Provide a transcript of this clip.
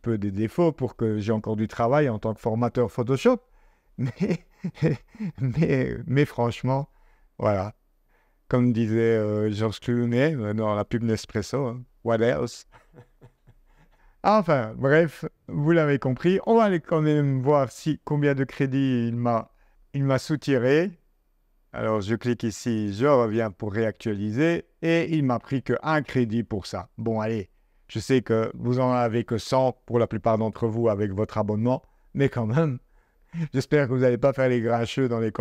peu des défauts pour que j'ai encore du travail en tant que formateur Photoshop. Mais franchement, voilà. Comme disait Georges Clooney dans la pub Nespresso, hein, what else? Enfin, bref, vous l'avez compris. On va aller quand même voir combien de crédits il m'a soutiré. Alors, je clique ici, je reviens pour réactualiser et il m'a pris que 1 crédit pour ça. Bon, allez, je sais que vous en avez que 100 pour la plupart d'entre vous avec votre abonnement, mais quand même, j'espère que vous n'allez pas faire les grincheux dans les commentaires.